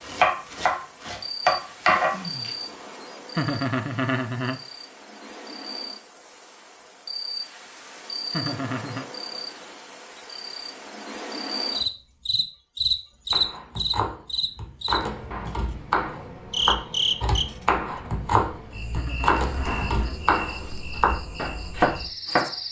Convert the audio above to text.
(no speech)